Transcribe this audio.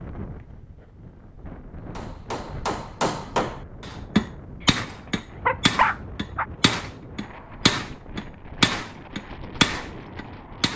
(no speech)